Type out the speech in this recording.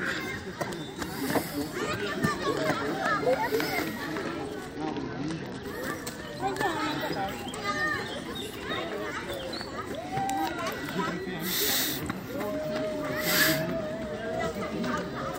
(no speech)